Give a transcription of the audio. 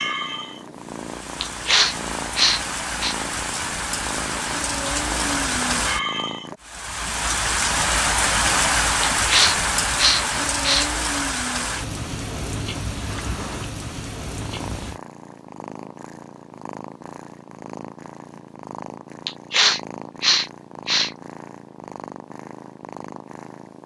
(no speech)